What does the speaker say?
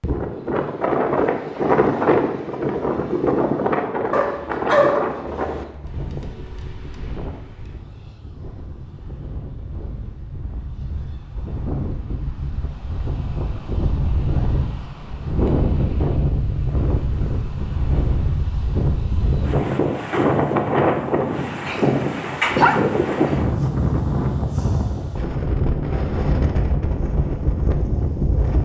(no speech)